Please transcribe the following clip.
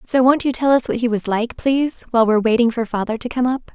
So won't you tell us what he was like, please, while we're waiting for Father to come up?